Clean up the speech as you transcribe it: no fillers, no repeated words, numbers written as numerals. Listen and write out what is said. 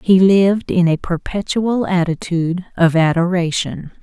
He lived in a perpetual attitude of adoration.